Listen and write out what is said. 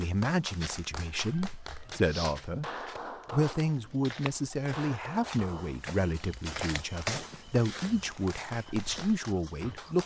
Imagine a situation, said Arthur, where things would necessarily have no weight relatively to each other, though each would have its usual weight look